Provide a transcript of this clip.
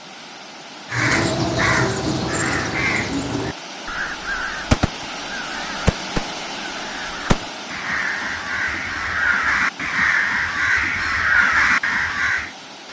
(no speech)